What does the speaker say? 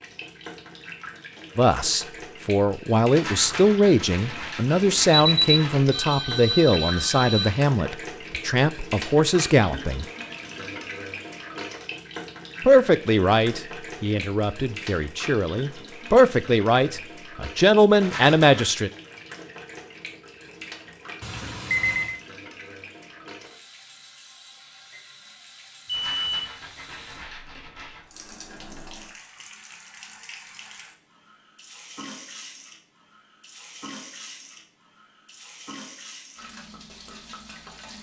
Thus, for while it was still raging, another sound came from the top of the hill on the side of the hamlet, the tramp of horses galloping. "Perfectly right," he interrupted very cheerily. "Perfectly right. A gentleman and a magistrate."